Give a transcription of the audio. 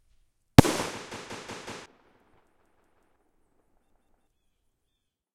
(no speech)